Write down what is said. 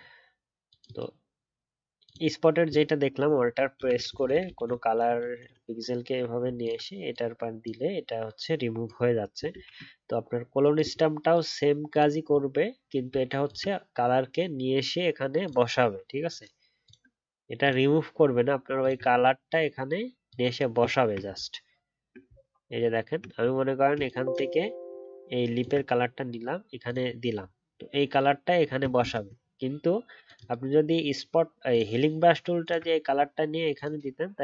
তো স্পটের যেটা দেখলাম ওটার প্রেস করে কোনো কালার পিক্সেলকে এভাবে নিয়ে এসে এটার পার দিলে এটা হচ্ছে রিমুভ হয়ে যাচ্ছে। তো আপনার কোলন স্ট্যাম্পটাও সেম কাজই করবে, কিন্তু এটা হচ্ছে কালারকে নিয়ে এসে এখানে বসাবে, ঠিক আছে? এটা রিমুভ করবে না, আপনার ওই কালারটা এখানে নিয়ে এসে বসাবে জাস্ট। এই যে দেখেন, আমি মনে করেন এখান থেকে এই লিপের কালারটা নিলাম, এখানে দিলাম, তো এই কালারটা এখানে বসাবে। কিন্তু আপনি যদি স্পট হিলিং ব্রাশ টুলটা যে কালারটা নিয়ে এখানে দিতেন